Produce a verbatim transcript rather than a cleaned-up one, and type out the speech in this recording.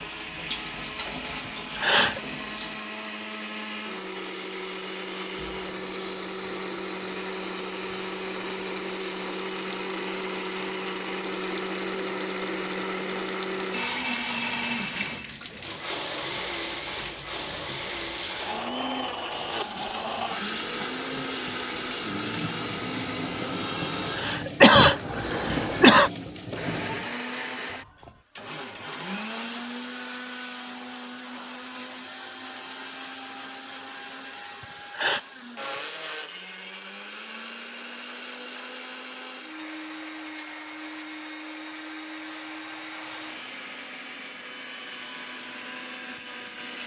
(no speech)